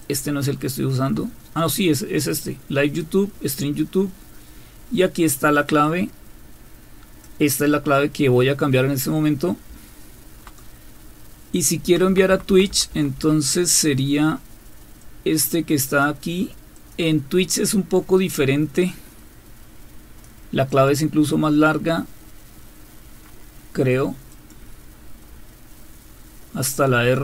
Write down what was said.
Este no es el que estoy usando. Ah, no, sí, es este. Live YouTube, Stream YouTube. Y aquí está la clave. Esta es la clave que voy a cambiar en este momento. Y si quiero enviar a Twitch, entonces sería este que está aquí. En Twitch es un poco diferente. La clave es incluso más larga, creo. Hasta la R.